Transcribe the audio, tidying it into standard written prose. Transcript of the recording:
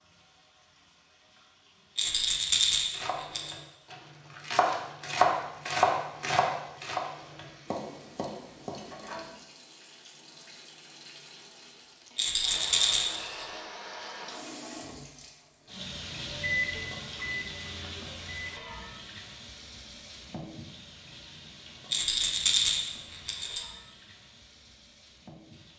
(no speech)